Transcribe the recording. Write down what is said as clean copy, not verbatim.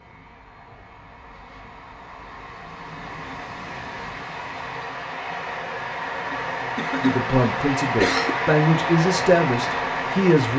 With the pump principle, by which is established, he has